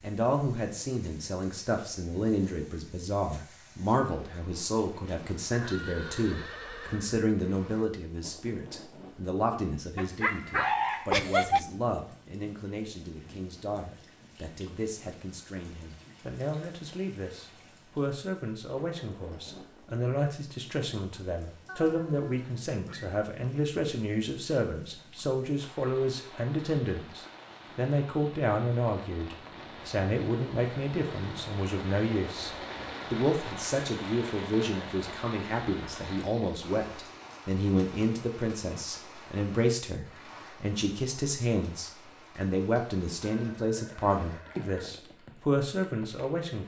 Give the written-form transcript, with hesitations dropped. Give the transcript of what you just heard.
And all who had seen him selling stuffs in the linen-draper's bazaar marvelled how his soul could have consented thereto, considering the nobility of his spirit and the loftiness of his dignity. But it was his love and inclination to the king's daughter that to this had constrained him. But now let us leave this, for our servants are waiting for us, and the light is distressing to them. Tell them that we consent to have endless retinues of servants, soldiers, followers, and attendants." Then they cooled down and argued, saying it wouldn't make any difference and was of no use. The wolf had such a beautiful vision of his coming happiness that he almost wept. Then he went in to the princess and embraced her, and she kissed his hands, and they wept in the standing place of parting. "Leave this, for our servants are waiting